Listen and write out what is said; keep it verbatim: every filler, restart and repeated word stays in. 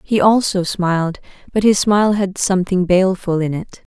He also smiled, but his smile had something baleful in it.